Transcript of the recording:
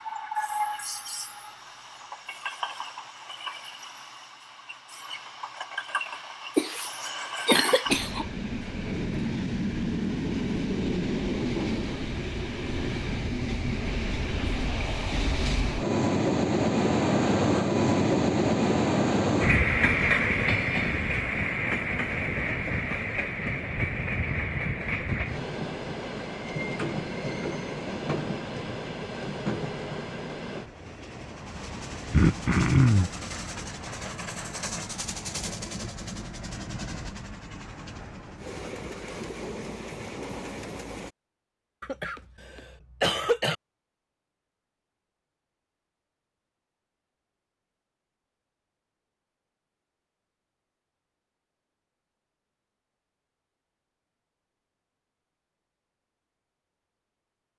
(no speech)